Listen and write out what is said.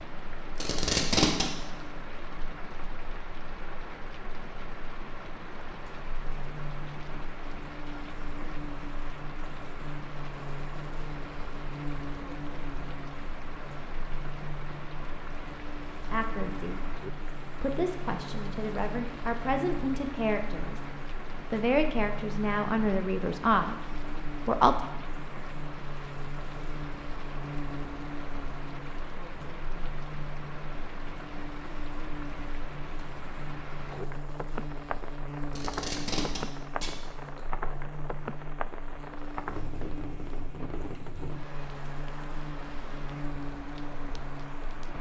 Accuracy. Put this question to the Reverend, our present printed characters, the very characters now under the reader's eye, were